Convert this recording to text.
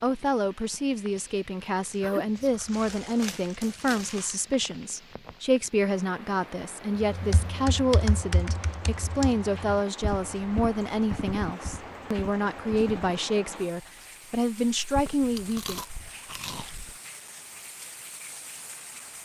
Othello perceives the escaping Cassio, and this, more than anything, confirms his suspicions. Shakespeare has not got this, and yet this casual incident explains Othello's jealousy more than anything else. They were not created by Shakespeare, but have been strikingly weakened